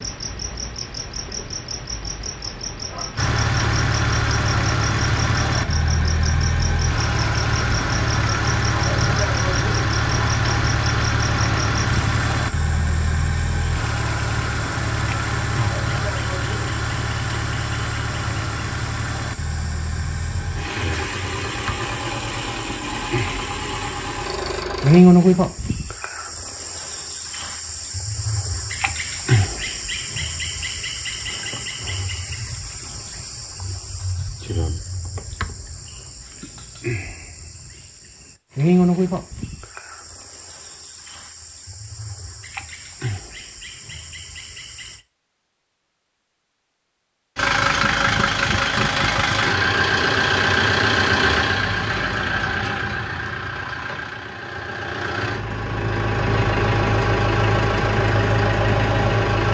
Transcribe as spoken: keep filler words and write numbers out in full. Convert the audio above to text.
Nangingon ako ikaw. Siram. Nangingon ako ikaw.